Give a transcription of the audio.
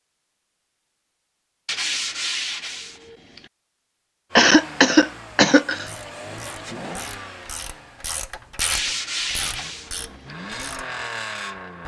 (no speech)